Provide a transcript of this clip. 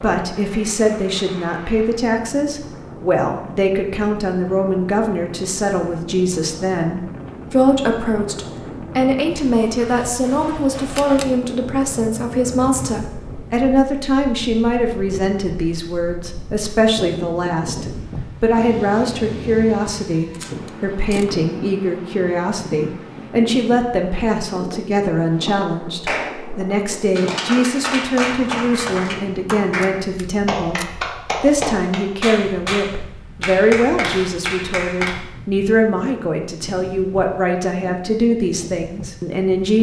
But if he said they should not pay the taxes, well, they could count on the Roman governor to settle with Jesus then. George approached and intimated that Sir Norman was to follow him to the presence of his master. At another time she might have resented these words, especially the last, but I had roused her curiosity, her panting, eager curiosity, and she let them pass altogether unchallenged. The next day, Jesus returned to Jerusalem and again went to the temple. This time he carried a whip. Very well, Jesus retorted. Neither am I going to tell you what right I have to do these things. And in Jesus'